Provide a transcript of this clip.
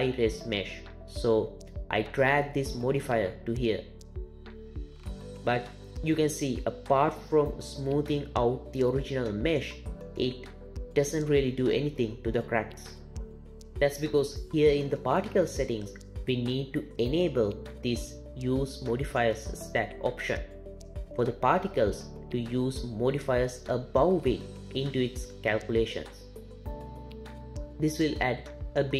res mesh. So I drag this modifier to here. But you can see, apart from smoothing out the original mesh, it doesn't really do anything to the cracks. That's because here in the particle settings, we need to enable this use modifiers stack option for the particles to use modifiers above it into its calculations. This will add a bit